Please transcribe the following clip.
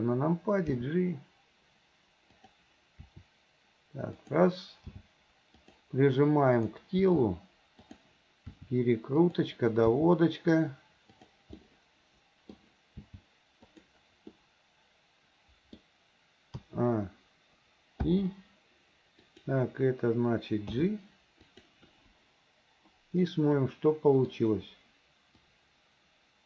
На нампаде G. Так, раз. Прижимаем к телу. Перекруточка, доводочка. И так, это значит G. И смотрим, что получилось.